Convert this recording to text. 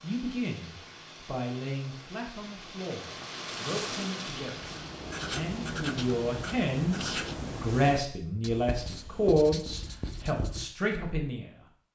You begin by laying flat on the floor, ropes together, and with your hands grasping the elastic cords held straight up in the air.